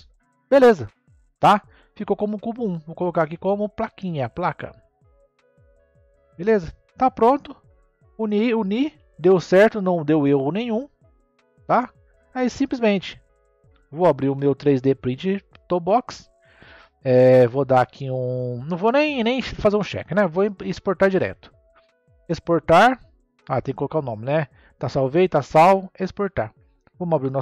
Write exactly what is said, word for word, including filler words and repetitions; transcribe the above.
Beleza, tá? Ficou como cubo um. Vou colocar aqui como plaquinha, placa. Beleza, tá pronto. Uni, uni, deu certo, não deu erro nenhum, tá? Aí simplesmente vou abrir o meu três D Print Toolbox. É, vou dar aqui um... Não vou nem, nem fazer um check, né? Vou exportar direto. Exportar. Ah, tem que colocar o nome, né? Tá salvei, tá salvo. Exportar. Vamos abrir o nosso